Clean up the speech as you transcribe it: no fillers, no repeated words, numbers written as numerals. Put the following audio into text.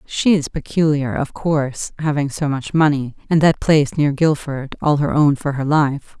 She is peculiar, of course, having so much money, and that place near Guildford all her own for her life.